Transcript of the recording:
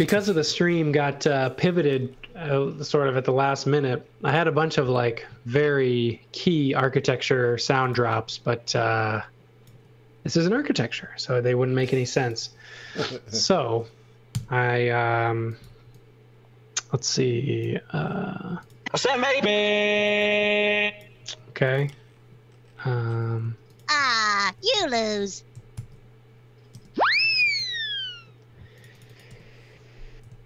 because of the stream got pivoted sort of at the last minute, I had a bunch of like very key architecture sound drops, but this is an architecture, so they wouldn't make any sense. So I let's see. What's that, maybe? Okay. You lose.